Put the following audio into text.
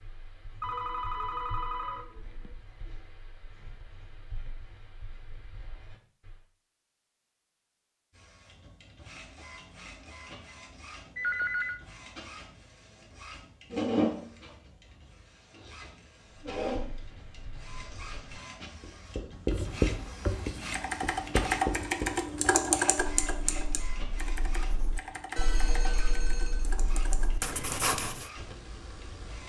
(no speech)